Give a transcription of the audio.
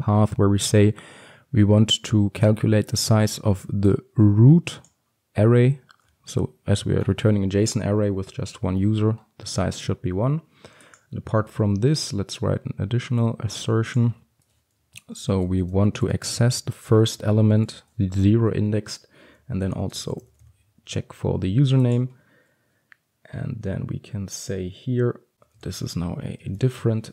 path where we say we want to calculate the size of the root array. So as we are returning a JSON array with just one user, the size should be 1. And apart from this, let's write an additional assertion. So we want to access the first element, the 0 indexed, and then also check for the username. And then we can say here, this is now a different